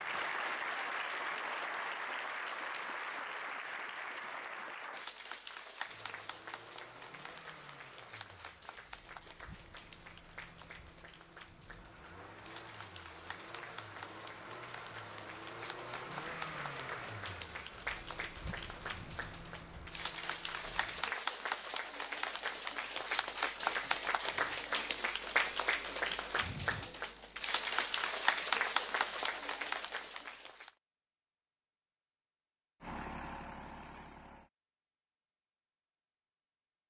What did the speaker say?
(no speech)